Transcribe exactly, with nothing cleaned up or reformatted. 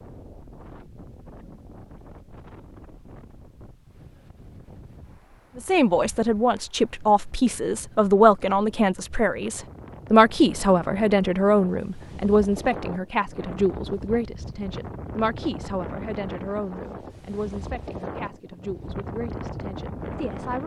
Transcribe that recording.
The same voice that had once chipped off pieces of the welkin on the Kansas prairies. The Marquise, however, had entered her own room, and was inspecting her casket of jewels with the greatest attention. The Marquise, however, had entered her own room, and was inspecting her casket of jewels with the greatest attention. Yes, I